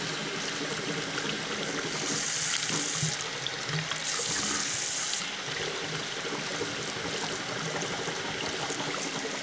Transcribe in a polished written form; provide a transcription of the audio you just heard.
(no speech)